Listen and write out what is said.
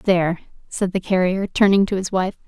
"There," said the carrier, turning to his wife.